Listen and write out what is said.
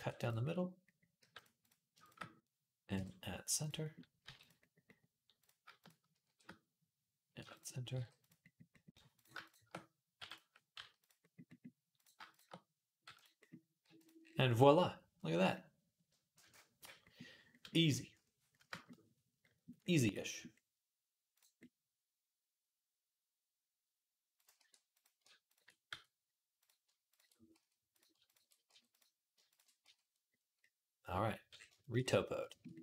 cut down the middle and add center. And add center. And voila, look at that. Easy. Easy-ish. All right, retopoed.